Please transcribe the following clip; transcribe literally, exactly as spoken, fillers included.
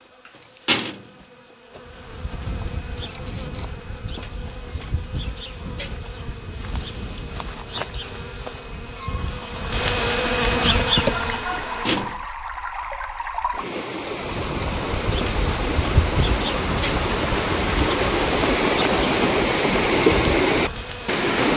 (no speech)